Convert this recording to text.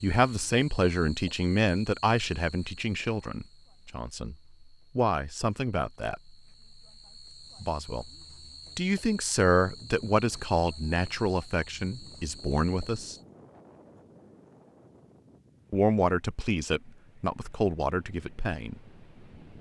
You have the same pleasure in teaching men that I should have in teaching children. Johnson. Why, something about that. Boswell. Do you think, sir, that what is called natural affection is born with us? Warm water to please it, not with cold water to give it pain.